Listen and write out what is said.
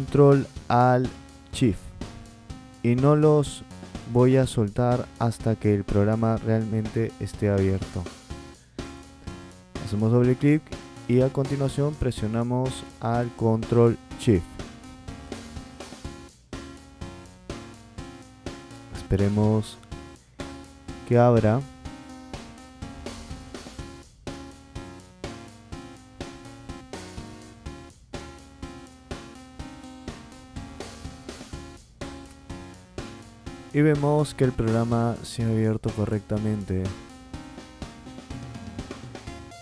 Control Alt Shift y no los voy a soltar hasta que el programa realmente esté abierto. Hacemos doble clic y a continuación presionamos al Control Shift. Esperemos que abra. Y vemos que el programa se ha abierto correctamente.